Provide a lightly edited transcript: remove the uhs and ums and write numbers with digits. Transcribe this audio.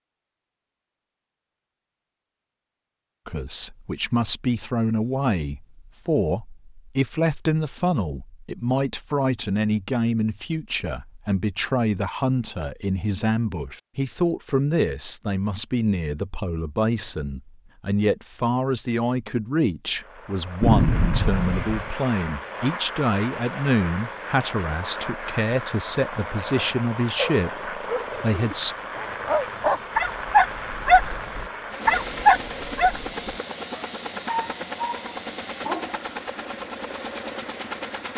which must be thrown away, for, if left in the funnel, it might frighten any game in future and betray the hunter in his ambush. He thought from this they must be near the polar basin, and yet far as the eye could reach was one interminable plain. Each day at noon Hatteras took care to set the position of his ship. They had